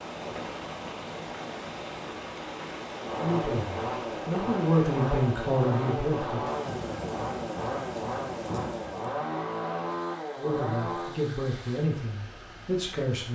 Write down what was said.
Nothing worthy of being called a new book, but old enough to give birth to anything. It scarcely